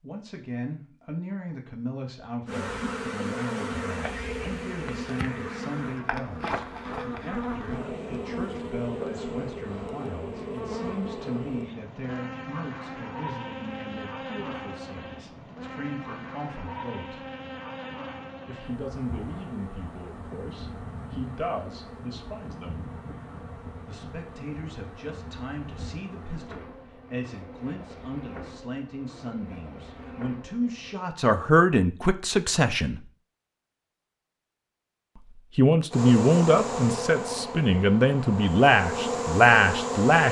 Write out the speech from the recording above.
Once again, I'm nearing the Camillus outlet and hear the sound of Sunday bells. And after the church bell is western wilds, it seems to me that their notes are visiting in their beautiful seas, strained for coffin float. If he doesn't believe in people, of course, he does despise them. The spectators have just time to see the pistol as it glints under the slanting sunbeams, when 2 shots are heard in quick succession. He wants to be rolled up and set spinning, and then to be lashed